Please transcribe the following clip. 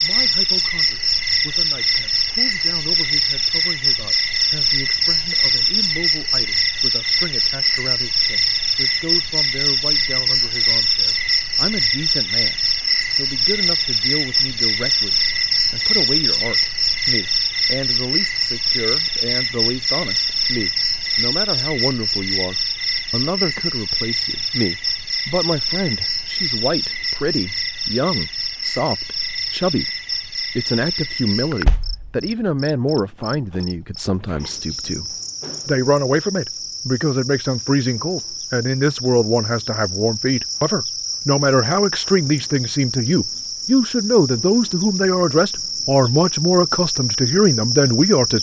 My hypochondria, with a nightcap pulled down over his head covering his eyes, has the expression of an immobile idol with a string attached around his chin, which goes from there right down under his arm's hair. I'm a decent man, so be good enough to deal with me directly, and put away your art. Me. And the least secure, and the least honest. Me. No matter how wonderful you are, another could replace you. Me. But my friend, she's white, pretty, young, soft, chubby. It's an act of humility that even a man more refined than you could sometimes stoop to. They run away from it, because it makes them freezing cold, and in this world one has to have warm feet. However, no matter how extreme these things seem to you, you should know that those to whom they are addressed are much more accustomed to hearing them than we are to